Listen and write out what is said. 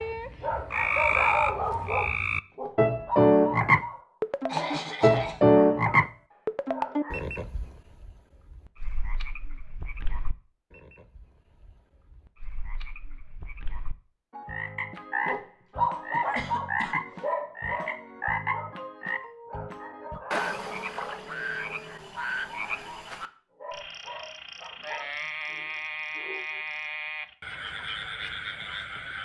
(no speech)